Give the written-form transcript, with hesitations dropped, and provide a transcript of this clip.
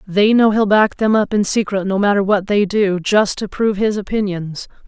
They know he'll back them up in secret no matter what they do, just to prove his opinions.